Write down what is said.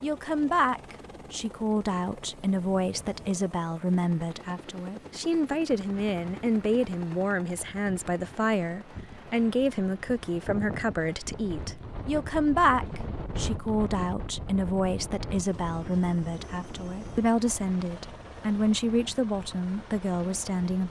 "You'll come back," she called out in a voice that Isabel remembered afterward. She invited him in and bade him warm his hands by the fire, and gave him a cookie from her cupboard to eat. "You'll come back," she called out in a voice that Isabel remembered afterward. Isabel descended, and when she reached the bottom, the girl was standing